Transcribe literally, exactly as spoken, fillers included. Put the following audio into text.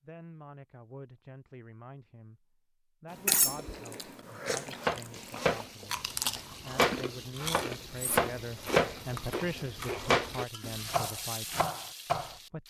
Then Monica would gently remind him that with God's help, all things were possible. And they would kneel and pray together, and Patricius would take part again for the fight. But